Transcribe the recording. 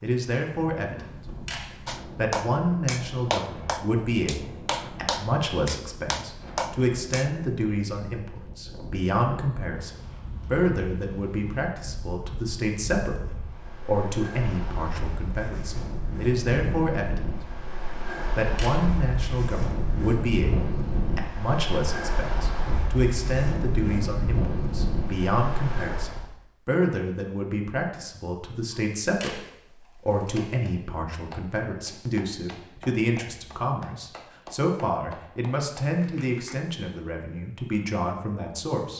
It is therefore evident that one national government would be able, at much less expense, to extend the duties on imports beyond comparison further than would be practicable to the states separately or to any partial confederacy. It is therefore evident that one national government would be able, at much less expense, to extend the duties on imports beyond comparison further than would be practicable to the states separately or to any partial confederacy. Conducive to the interests of commerce, so far it must tend to the extension of the revenue to be drawn from that source.